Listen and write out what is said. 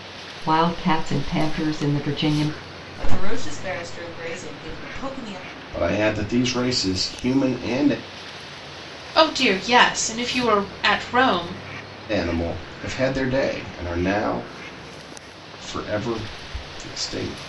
Wildcats and panthers in the Virginian. A ferocious barrister in grazing gave me a poke in the eye. But I add that these races, human and... Oh dear, yes, and if you were at Rome... Animal, have had their day, and are now forever extinct.